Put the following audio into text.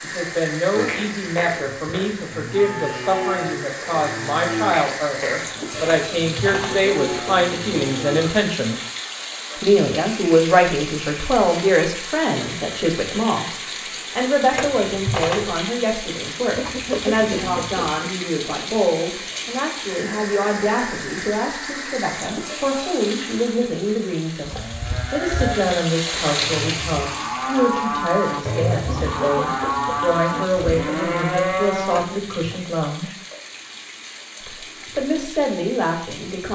It has been no easy matter for me to forgive the suffering you have caused my child, Arthur, but I came here today with kind feelings and intentions." Amelia, who was writing to her 12 dearest friends at Chiswick Mall, and Rebecca was employed upon her yesterday's work, and as he talked on he grew quite bold, and actually had the audacity to ask Miss Rebecca for whom she was knitting the green silk. "Let us sit down on this couch while we talk. You are too tired to stand," said Rose, drawing her away from the window to a softly cushioned lounge. But Miss Sedley, laughing, declined